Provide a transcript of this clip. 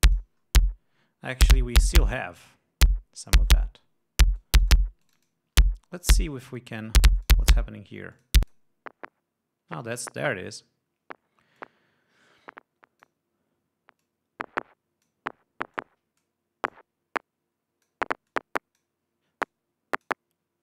Actually, we still have some of that. Let's see if we can, what's happening here. Oh, there it is.